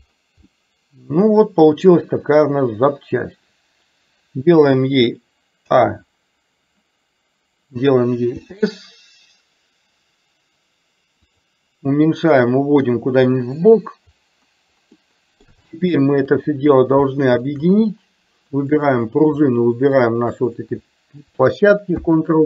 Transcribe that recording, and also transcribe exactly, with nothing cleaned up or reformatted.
Ну вот получилась такая у нас запчасть. Делаем ей А, делаем ей С. Уменьшаем, уводим куда-нибудь в бок. Теперь мы это все дело должны объединить. Выбираем пружину, выбираем наши вот эти площадки, контрол